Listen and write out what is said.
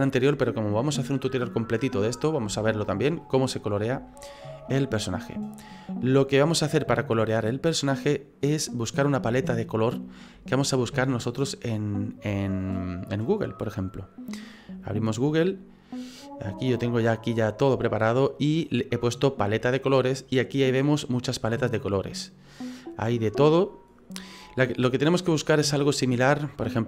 anterior, pero como vamos a hacer un tutorial completito de esto, vamos a verlo también, cómo se colorea el personaje. Lo que vamos a hacer para colorear el personaje es buscar una paleta de color que vamos a buscar nosotros en Google, por ejemplo. Abrimos Google, aquí yo tengo ya todo preparado y he puesto paleta de colores y aquí ahí vemos muchas paletas de colores. Hay de todo. Lo que tenemos que buscar es algo similar, por ejemplo,